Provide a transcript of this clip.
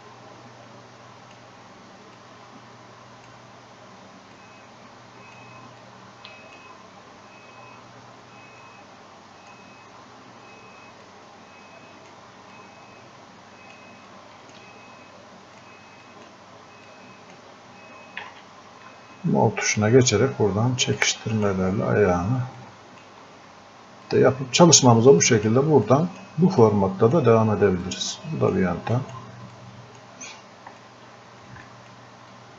Mol tuşuna geçerek buradan çekiştirmelerle ayağını de yapıp çalışmamıza bu şekilde buradan bu formatta da devam edebiliriz. Bu da bir yöntem.